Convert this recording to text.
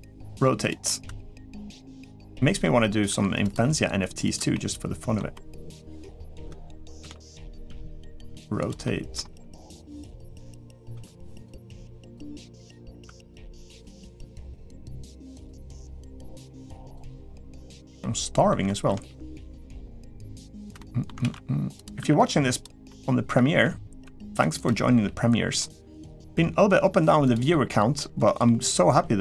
rotate. It makes me want to do some Infanzia NFTs too, just for the fun of it. Rotate. I'm starving as well. If you're watching this on the premiere, thanks for joining the premieres. Been a little bit up and down with the viewer count, but I'm so happy that